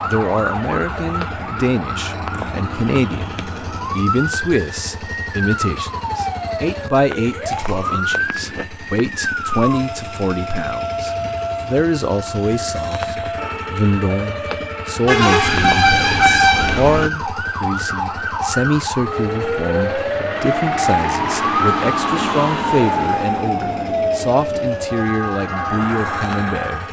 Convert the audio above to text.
There are American, Danish, and Canadian, even Swiss, imitations. 8 by 8 to 12 inches, weight 20 to 40 pounds. There is also a soft, Vendôme, sold mostly in Paris. Hard, greasy, semicircular form of different sizes with extra strong flavor and odor. Soft interior like Brie or Camembert.